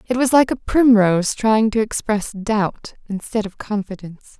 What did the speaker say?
It was like a primrose trying to express doubt instead of confidence.